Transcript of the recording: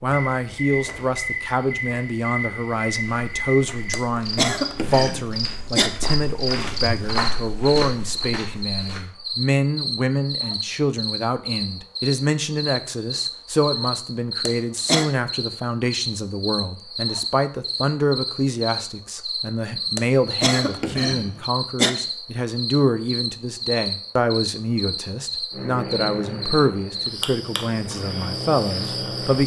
While my heels thrust the cabbage man beyond the horizon, my toes were drawing me, faltering, like a timid old beggar, into a roaring spate of humanity. Men, women, and children without end. It is mentioned in Exodus, so it must have been created soon after the foundations of the world. And despite the thunder of ecclesiastics and the mailed hand of king and conquerors, it has endured even to this day. I was an egotist, not that I was impervious to the critical glances of my fellows, but